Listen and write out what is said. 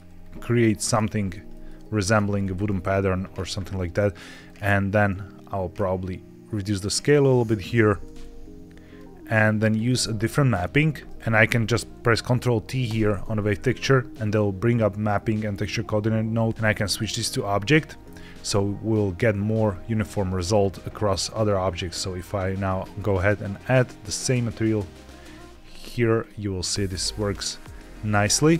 create something resembling a wooden pattern or something like that, and then I'll probably reduce the scale a little bit here and then use a different mapping, and I can just press Ctrl T here on the wave texture and they'll bring up mapping and texture coordinate node, and I can switch this to object, so we'll get more uniform result across other objects. So if I now go ahead and add the same material here, you will see this works nicely.